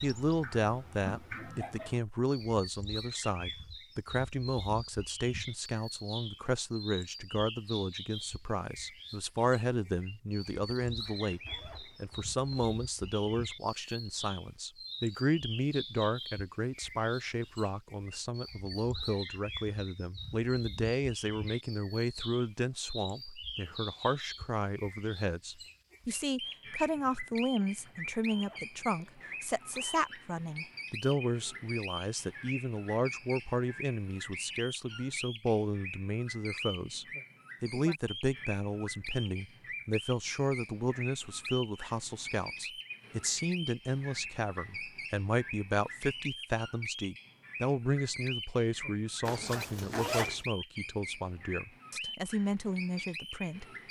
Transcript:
He had little doubt that, if the camp really was on the other side, the crafty Mohawks had stationed scouts along the crest of the ridge to guard the village against surprise. It was far ahead of them, near the other end of the lake, and for some moments the Delawares watched it in silence. They agreed to meet at dark at a great spire-shaped rock on the summit of a low hill directly ahead of them. Later in the day, as they were making their way through a dense swamp, they heard a harsh cry over their heads. You see, cutting off the limbs and trimming up the trunk sets the sap running. The Delawares realized that even a large war party of enemies would scarcely be so bold in the domains of their foes. They believed that a big battle was impending, and they felt sure that the wilderness was filled with hostile scouts. It seemed an endless cavern, and might be about 50 fathoms deep. That will bring us near the place where you saw something that looked like smoke, he told Spotted Deer, as he mentally measured the print.